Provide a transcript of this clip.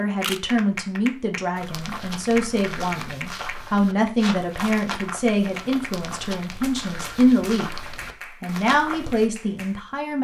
had determined to meet the dragon and so save Wantley, how nothing that a parent could say had influenced her intentions in the least, and now he placed the entire